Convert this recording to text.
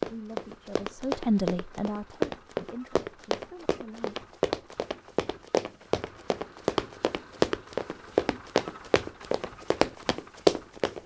We love each other so tenderly, and our tastes and interests are so much alike.